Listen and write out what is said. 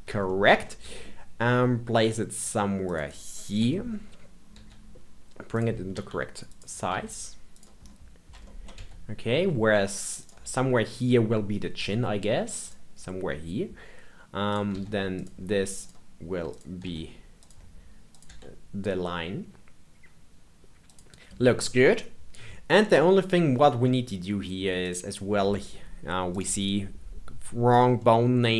correct. Place it somewhere here. Bring it in the correct size. Okay, whereas somewhere here will be the chin, I guess. Somewhere here. Then this will be the line. Looks good. And the only thing what we need to do here is as well, we see wrong bone name